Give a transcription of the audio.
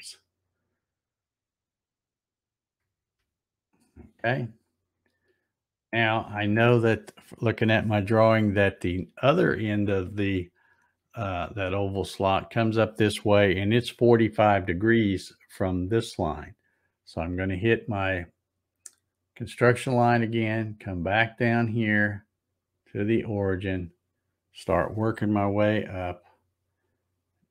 Okay. Now I know that looking at my drawing that the other end of the that oval slot comes up this way, and it's 45 degrees from this line. So I'm going to hit my construction line again, come back down here to the origin, start working my way up,